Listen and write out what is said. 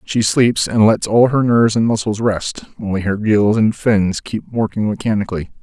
She sleeps and lets all her nerves and muscles rest. Only her gills and fins keep working mechanically.